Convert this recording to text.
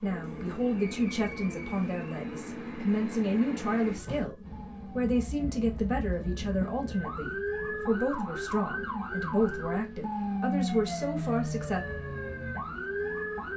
Now behold the two chieftains upon their legs, commencing a new trial of skill, where they seemed to get the better of each other alternately, for both were strong, and both were active. Others were so far successful